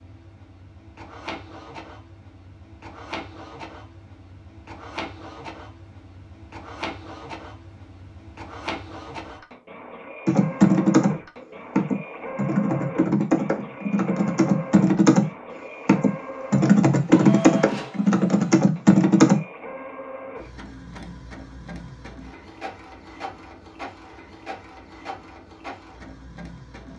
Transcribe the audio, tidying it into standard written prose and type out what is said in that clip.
(no speech)